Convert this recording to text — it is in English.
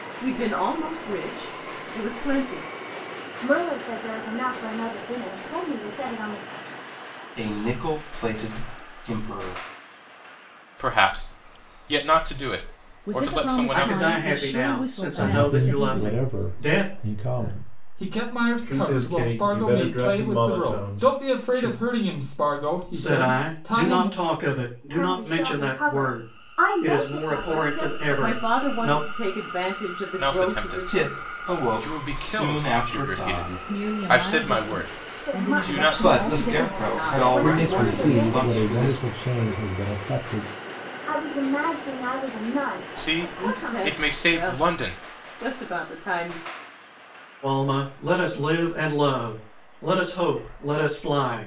We'd been almost rich. There was plenty. Merla said there was enough for another dinner and told me to set it on the... A nickel-plated emperor. Perhaps. Yet not to do it. Or to let someone else... I can die happy now, since I know that you love me. Death? In common. He kept Myers covered while Spargo made play with the rope. Don't be afraid of hurting him, Spargo, he said. I, do not talk of it. Do not mention that word. It is more abhorrent than ever. My father wanted to take advantage of the growth of the tip. Awoke. You will be killed after you repeated. I've said my word. Do not. But the scarecrow had already perceived that a wonderful change has been effected. I was imagining I was a nun. See, it may save London. Just about the time. Alma, let us live and love. Let us hope. Let us fly.